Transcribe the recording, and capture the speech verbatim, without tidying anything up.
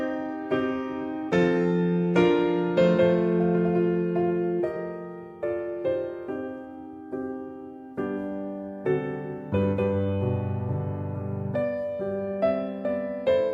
(no speech)